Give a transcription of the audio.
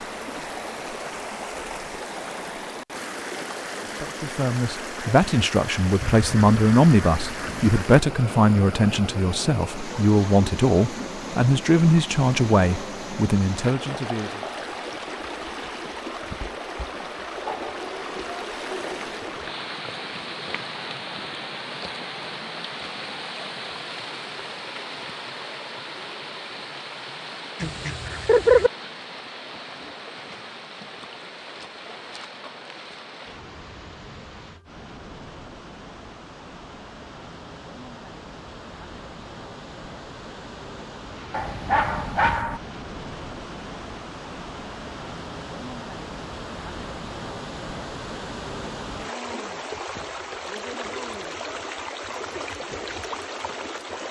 Firmness. That instruction would place them under an omnibus. You had better confine your attention to yourself, you will want it all, and has driven his charge away with an intelligence of ears.